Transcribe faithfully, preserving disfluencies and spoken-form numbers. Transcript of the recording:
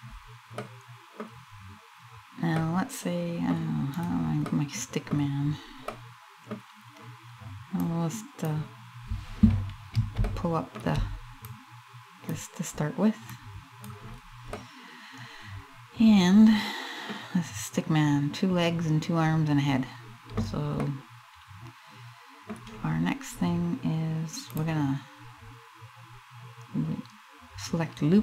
Now let's see, oh, how am I my stick man? I'll just uh, pull up the this to start with, and this is stick man, two legs and two arms and a head. So our next thing is we're gonna select loop